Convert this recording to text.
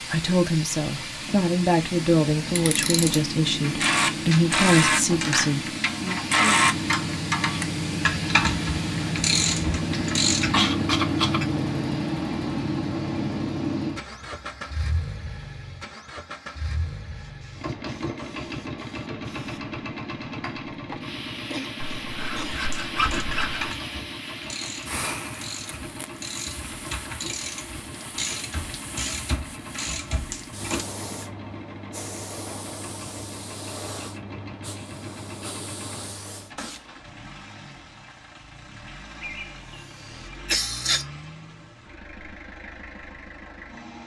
I told him so, nodding back to the building from which we had just issued, and he promised secrecy.